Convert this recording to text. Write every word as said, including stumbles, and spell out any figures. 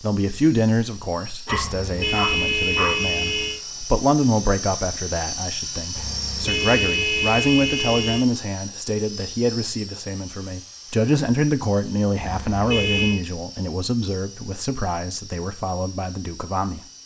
There'll be a few dinners, of course, just as a compliment to the great man. But London will break up after that, I should think. Sir Gregory, rising with the telegram in his hand, stated that he had received the same information. Judges entered the court nearly half an hour later than usual, and it was observed with surprise that they were followed by the Duke of Omnium.